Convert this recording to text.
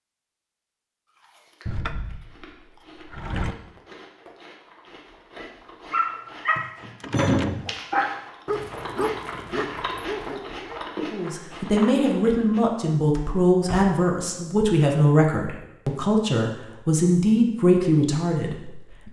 They may have written much in both prose and verse, of which we have no record. Culture was indeed greatly retarded.